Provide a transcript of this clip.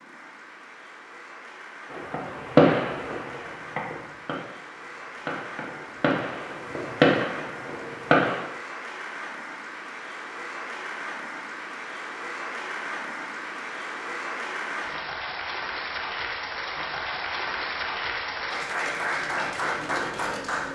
(no speech)